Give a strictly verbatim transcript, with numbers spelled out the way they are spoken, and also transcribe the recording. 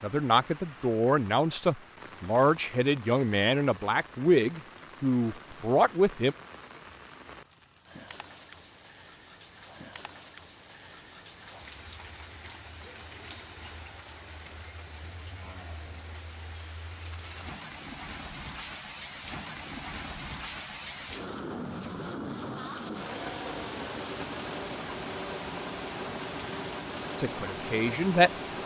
Another knock at the door announced a large-headed young man in a black wig who brought with him... occasion that